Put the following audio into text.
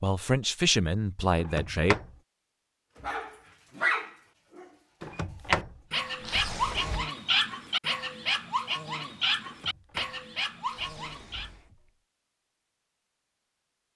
while French fishermen plied their trade.